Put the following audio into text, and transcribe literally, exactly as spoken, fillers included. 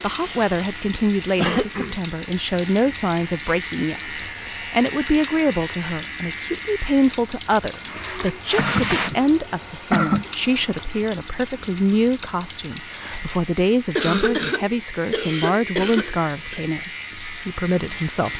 The hot weather had continued late into September and showed no signs of breaking yet, and it would be agreeable to her and acutely painful to others that just at the end of the summer she should appear in a perfectly new costume before the days of jumpers and heavy skirts and large woolen scarves came in. He permitted himself